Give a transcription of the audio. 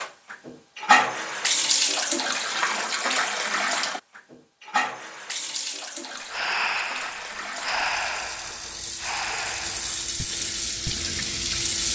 (no speech)